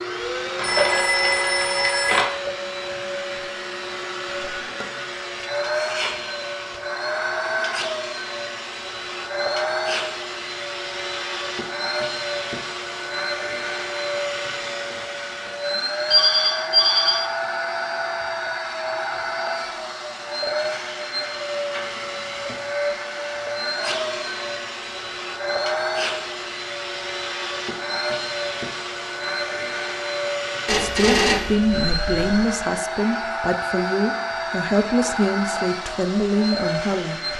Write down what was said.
Still keeping my blameless husband, but for you, her helpless hands lay trembling on her lap.